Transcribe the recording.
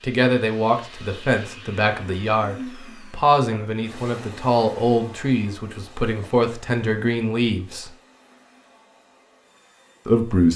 Together they walked to the fence at the back of the yard, pausing beneath one of the tall old trees which was putting forth tender green leaves. Of Bruce